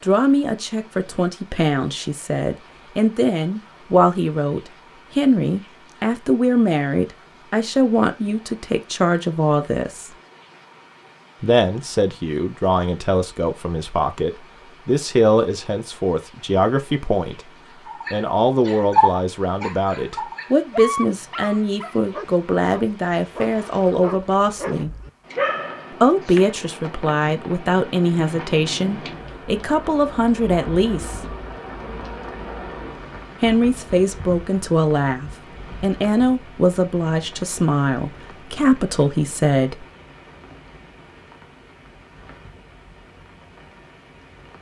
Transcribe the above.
"Draw me a check for 20 pounds, she said. And then, while he wrote, "Henry, after we're married, I shall want you to take charge of all this." "Then," said Hugh, drawing a telescope from his pocket, "this hill is henceforth Geography Point, and all the world lies round about it. What business an ye for go blabbing thy affairs all over Bosley?" "Oh," Beatrice replied, without any hesitation, "a couple of 100 at least." Henry's face broke into a laugh, and Anna was obliged to smile. "Capital," he said.